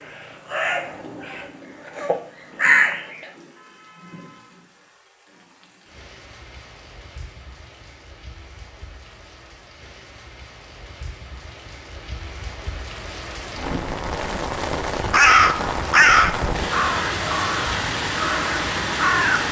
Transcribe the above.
(no speech)